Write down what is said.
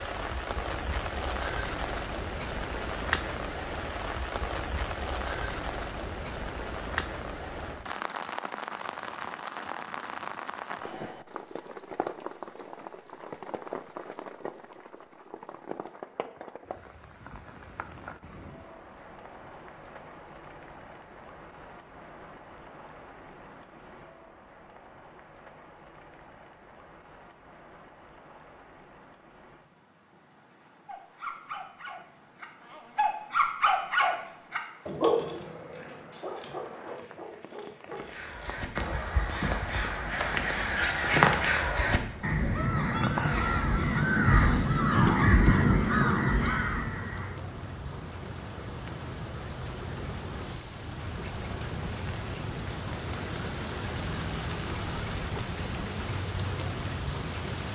(no speech)